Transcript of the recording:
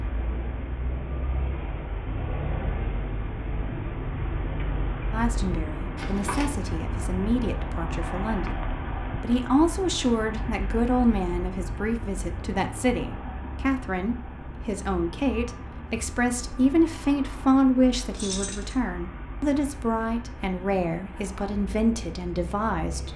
Glastonbury the necessity of his immediate departure for London, but he also assured that good old man of his brief visit to that city. Catherine, his own Kate, expressed even a faint fond wish that he would return. All that is bright and rare is but invented and devised